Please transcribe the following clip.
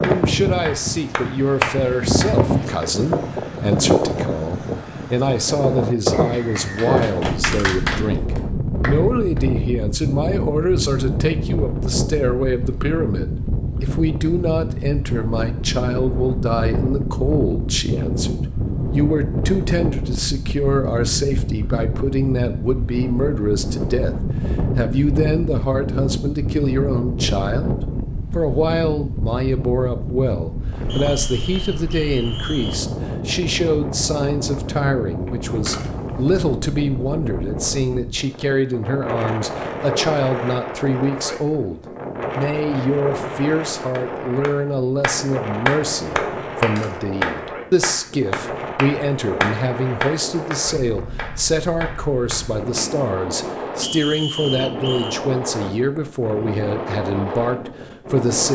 Whom should I seek but your fair self, cousin?" answered Tikal, and I saw that his eye was wild as though with drink. "No, lady," he answered, "my orders are to take you up the stairway of the pyramid." "If we do not enter, my child will die in the cold," she answered. "You were too tender to secure our safety by putting that would-be murderess to death. Have you, then, the heart, husband, to kill your own child?" For a while Maya bore up well, but as the heat of the day increased, she showed signs of tiring, which was little to be wondered at, seeing that she carried in her arms a child not 3 weeks old. "May your fierce heart learn a lesson of mercy from Madain." This skiff we entered, and having hoisted the sail, set our course by the stars, steering for that village whence a year before we had embarked for the city